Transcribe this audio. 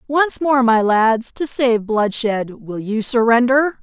Once more, my lads, to save bloodshed, will you surrender?